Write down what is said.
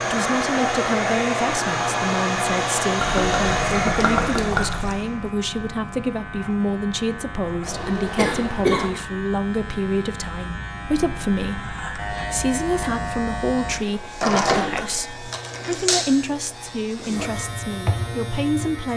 It was not enough to cover their investments, the man said still coldly, for he believed the girl was crying because she would have to give up even more than she had supposed and be kept in poverty for a longer period of time. Wait up for me. Seizing his hat from the whole tree, he left the house. Everything that interests you interests me. Your pains and pleasures